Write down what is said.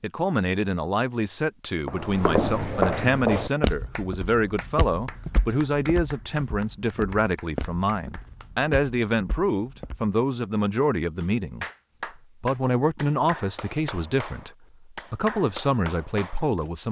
It culminated in a lively set-to between myself and a Tammany senator who was a very good fellow, but whose ideas of temperance differed radically from mine, and as the event proved, from those of the majority of the meeting. But when I worked in an office, the case was different. A couple of summers I played polo with some